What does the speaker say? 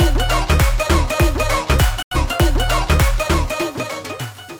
(no speech)